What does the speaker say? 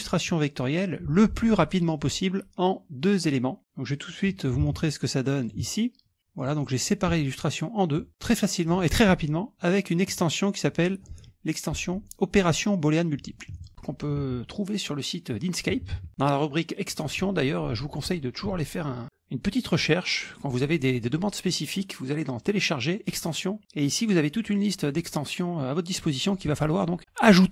illustration vectorielle le plus rapidement possible en 2 éléments. Donc je vais tout de suite vous montrer ce que ça donne ici. Voilà, donc j'ai séparé l'illustration en 2, très facilement et très rapidement, avec une extension qui s'appelle l'extension Opération Booléenne multiple, qu'on peut trouver sur le site d'Inkscape. Dans la rubrique extension, d'ailleurs, je vous conseille de toujours aller faire une petite recherche. Quand vous avez des demandes spécifiques, vous allez dans télécharger, extension, et ici vous avez toute une liste d'extensions à votre disposition qu'il va falloir donc ajouter